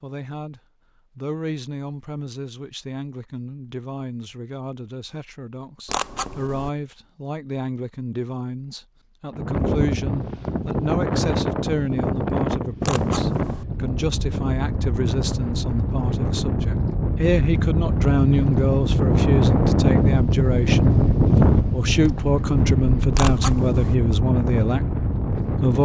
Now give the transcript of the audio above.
For they had, though reasoning on premises which the Anglican divines regarded as heterodox, arrived, like the Anglican divines, at the conclusion that no excessive tyranny on the part of a prince can justify active resistance on the part of a subject. Here he could not drown young girls for refusing to take the abjuration, or shoot poor countrymen for doubting whether he was one of the elect.